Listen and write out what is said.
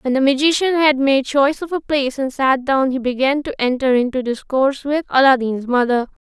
When the magician had made choice of a place and sat down, he began to enter into discourse with Aladdin's mother.